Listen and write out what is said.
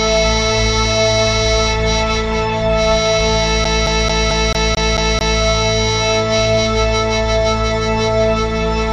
(no speech)